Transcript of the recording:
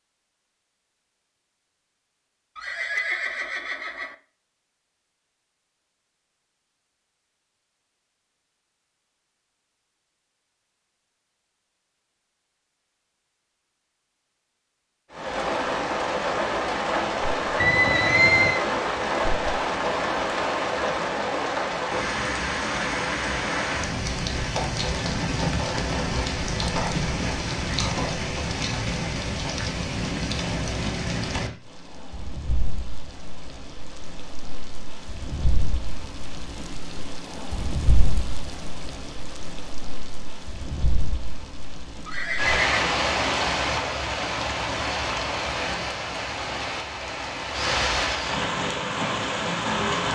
(no speech)